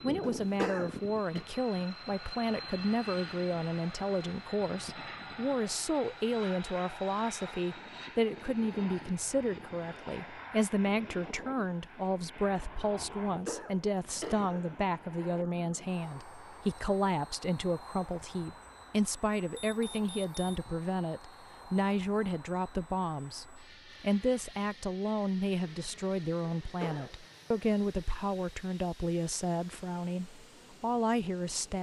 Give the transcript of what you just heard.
When it was a matter of war and killing, my planet could never agree on an intelligent course. War is so alien to our philosophy that it couldn't even be considered correctly. As the magter turned, Ulv's breath pulsed once, and death stung the back of the other man's hand. He collapsed into a crumpled heap. In spite of everything he had done to prevent it, Nyjord had dropped the bombs, and this act alone may have destroyed their own planet. Again with the power turned up, Leah said, frowning. All I hear is static.